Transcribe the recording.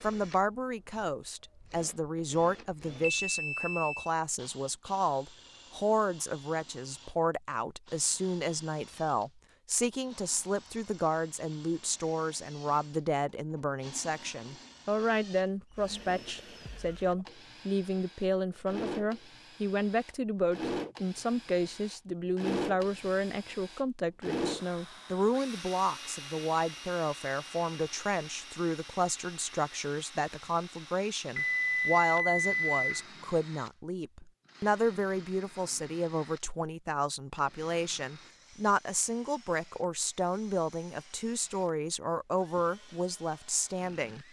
From the Barbary Coast, as the resort of the vicious and criminal classes was called, hordes of wretches poured out as soon as night fell, seeking to slip through the guards and loot stores and rob the dead in the burning section. "Alright then, crosspatch," said Jan, leaving the pail in front of her. He went back to the boat. In some cases, the blooming flowers were in actual contact with the snow. The ruined blocks of the wide thoroughfare formed a trench through the clustered structures that the conflagration, wild as it was, could not leap. Another very beautiful city of over 20,000 population. Not a single brick or stone building of 2 stories or over was left standing.